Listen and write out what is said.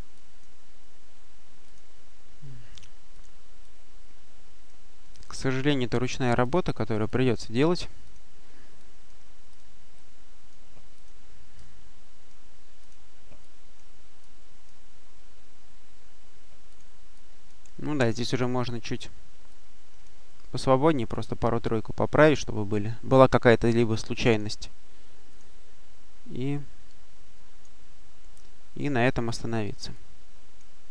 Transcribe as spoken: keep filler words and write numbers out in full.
К сожалению, это ручная работа, которую придется делать. Ну да, здесь уже можно чуть посвободнее, просто пару-тройку поправить, чтобы были, была какая-то либо случайность. И, и на этом остановиться.